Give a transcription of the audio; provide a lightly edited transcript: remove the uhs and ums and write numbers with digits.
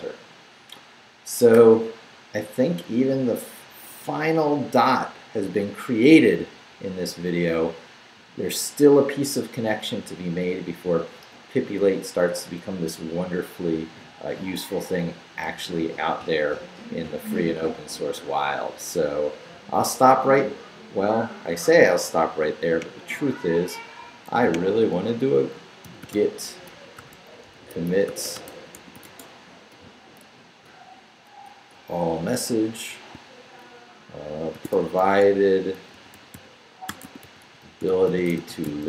So I think even the final dot has been created in this video. There's still a piece of connection to be made before Pipulate starts to become this wonderfully useful thing actually out there in the free and open source wild. So I'll stop right, well, I say I'll stop right there, but the truth is I really want to do a git commit all message provided ability to